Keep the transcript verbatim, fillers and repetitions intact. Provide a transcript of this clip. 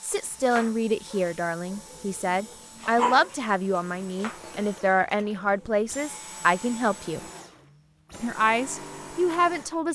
"Sit still and read it here, darling," he said. "I love to have you on my knee, and if there are any hard places, I can help you." Her eyes, "You haven't told us